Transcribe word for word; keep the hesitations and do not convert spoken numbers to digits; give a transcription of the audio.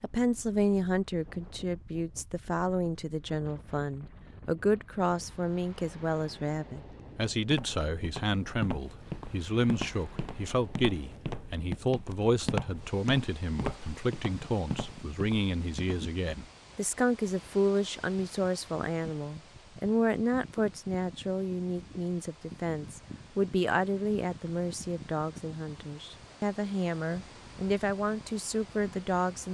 A Pennsylvania hunter contributes the following to the general fund: a good cross for mink as well as rabbit. As he did so, his hand trembled, his limbs shook, he felt giddy, and he thought the voice that had tormented him with conflicting taunts was ringing in his ears again. The skunk is a foolish, unresourceful animal, and were it not for its natural, unique means of defense, would be utterly at the mercy of dogs and hunters. I have a hammer, and if I want to succor the dogs and